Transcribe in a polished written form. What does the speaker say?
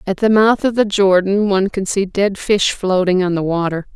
At the mouth of the Jordan, one can see dead fish floating on the water.